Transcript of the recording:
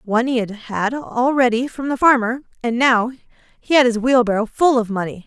one he had already from the farmer, and now he had his wheelbarrow full of money.